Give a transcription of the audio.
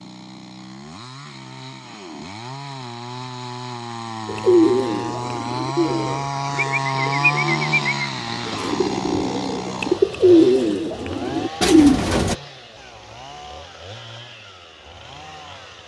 (no speech)